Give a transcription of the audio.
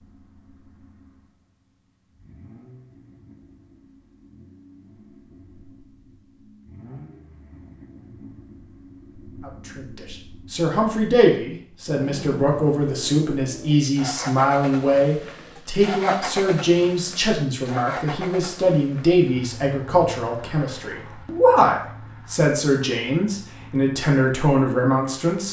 Out-trimmed dish. Sir Humphrey Davy, said Mr. Brooke over the soup in his easy, smiling way, taking up Sir James Chetton's remark that he was studying Davy's agricultural chemistry. "Why?" said Sir James, in a tender tone of remonstrance.